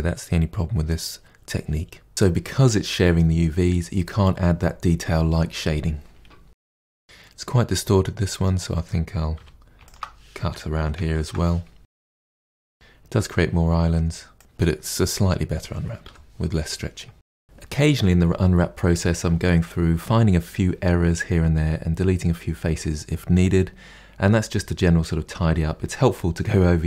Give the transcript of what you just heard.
That's the only problem with this technique. So because it's sharing the UVs, you can't add that detail like shading. It's quite distorted, this one, so I think I'll cut around here as well. It does create more islands, but it's a slightly better unwrap with less stretching. Occasionally in the unwrap process I'm going through, finding a few errors here and there and deleting a few faces if needed, and that's just a general sort of tidy up. It's helpful to go over